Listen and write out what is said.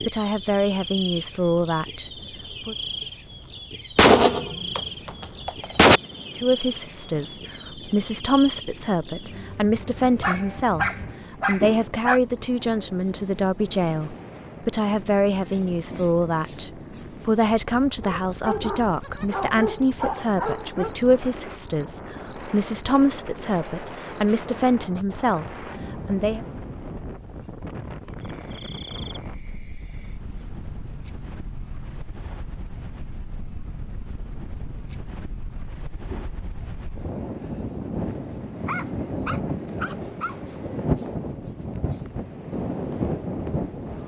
But I have very heavy news for all that. Two of his sisters, Mrs. Thomas Fitzherbert and Mr. Fenton himself, and they have carried the two gentlemen to the Derby jail. But I have very heavy news for all that. For there had come to the house after dark Mr. Anthony Fitzherbert with two of his sisters, Mrs. Thomas Fitzherbert and Mr. Fenton himself, and they...